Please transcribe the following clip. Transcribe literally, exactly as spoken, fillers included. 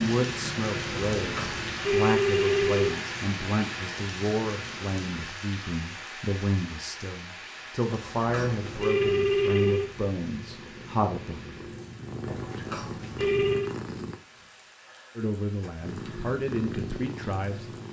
Wood smoke rose, black it would blaze, and blent with the roar of flame that weeping the wind was still, till the fire had broken the frame of bones hot at the over the land, parted into three tribes,